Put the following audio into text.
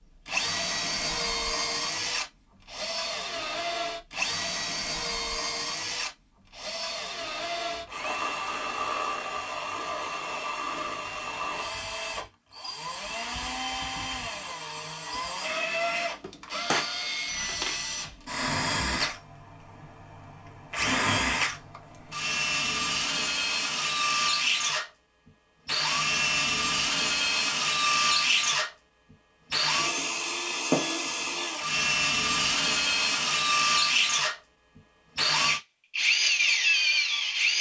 (no speech)